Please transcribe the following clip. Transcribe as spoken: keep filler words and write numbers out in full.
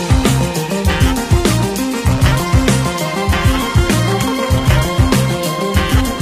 (no speech)